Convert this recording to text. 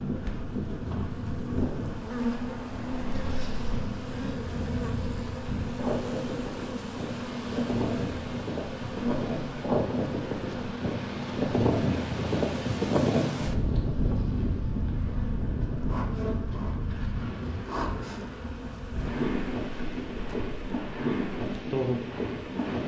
Tuh